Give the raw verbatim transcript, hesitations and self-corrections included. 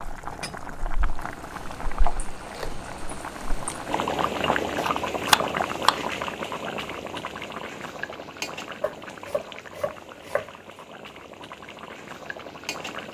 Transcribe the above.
(no speech)